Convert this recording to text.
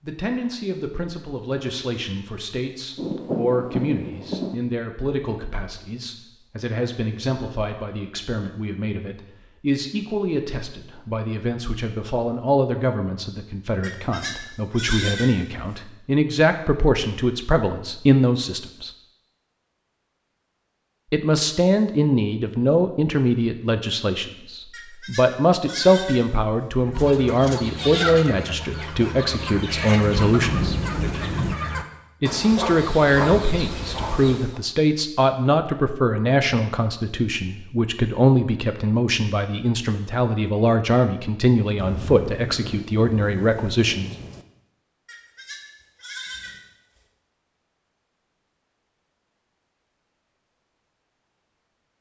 The tendency of the principle of legislation for states or communities in their political capacities, as it has been exemplified by the experiment we have made of it, is equally attested by the events which have befallen all other governments of the confederate kind, of which we have any account, in exact proportion to its prevalence in those systems. It must stand in need of no intermediate legislations, but must itself be empowered to employ the arm of the ordinary magistrate to execute its own resolutions. It seems to require no pains to prove that the states ought not to prefer a national constitution which could only be kept in motion by the instrumentality of a large army continually on foot to execute the ordinary requisitions.